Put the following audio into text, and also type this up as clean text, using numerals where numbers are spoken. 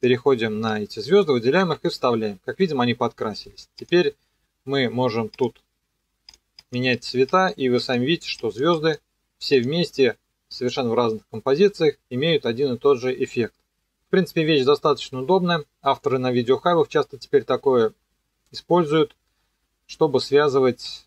переходим на эти звезды, выделяем их и вставляем. Как видим, они подкрасились. Теперь мы можем тут менять цвета, и вы сами видите, что звезды все вместе, совершенно в разных композициях, имеют один и тот же эффект. В принципе, вещь достаточно удобная. Авторы на видеохабах часто теперь такое используют, чтобы связывать